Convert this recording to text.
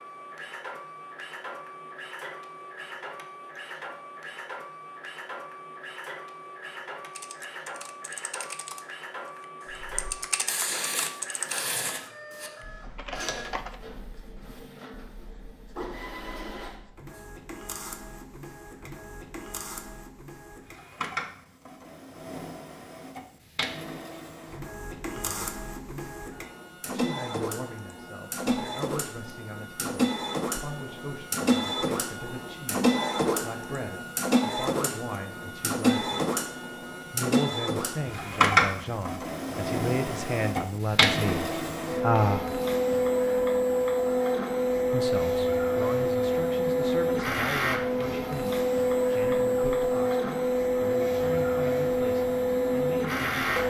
As he laid his hand on the lad's knee. Themselves. On his instructions, the servants divided out the first thing. Janet and the cook's oxen, and they were trying to find a place, and made